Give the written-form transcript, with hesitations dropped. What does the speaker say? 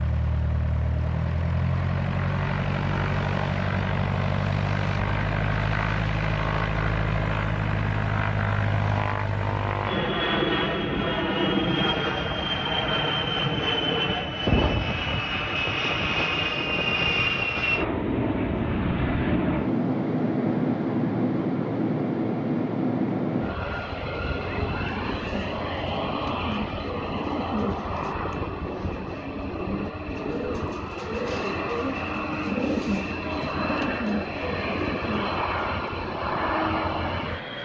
(no speech)